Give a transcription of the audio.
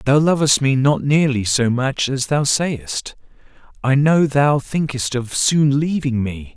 Thou lovest me not nearly so much as thou sayest. I know thou thinkest of soon leaving me.